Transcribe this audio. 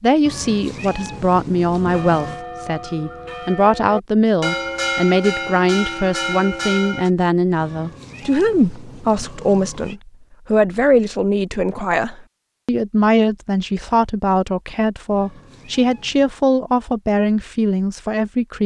"There you see what has brought me all my wealth," said he, and brought out the mill, and made it grind first one thing and then another. "To whom?" asked Ormiston, who had very little need to inquire. She admired than she thought about or cared for. She had cheerful or forbearing feelings for every creature